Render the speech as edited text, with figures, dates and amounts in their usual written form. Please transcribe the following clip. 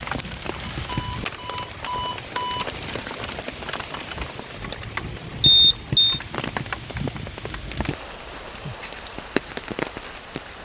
(no speech)